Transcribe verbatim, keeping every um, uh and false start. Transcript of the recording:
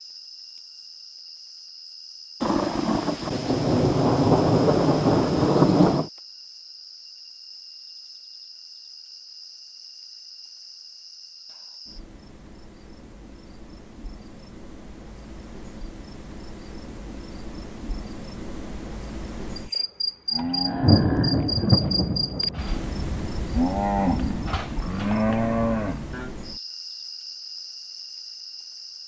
Mm-hmm.